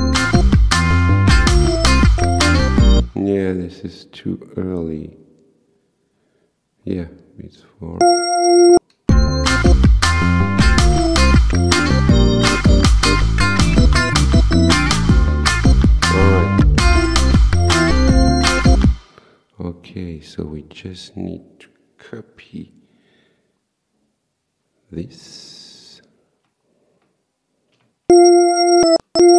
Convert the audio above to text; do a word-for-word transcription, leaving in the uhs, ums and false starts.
Yeah, this is too early. Yeah, it's four. Okay, so we just need to copy this